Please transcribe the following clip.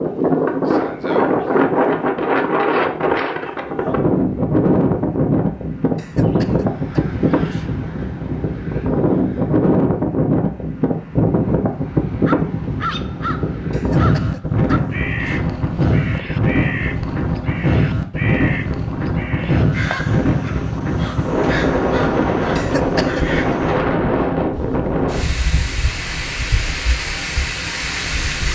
Stands out.